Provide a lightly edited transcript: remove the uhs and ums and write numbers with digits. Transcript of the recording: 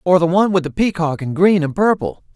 or the one with the peacock in green and purple?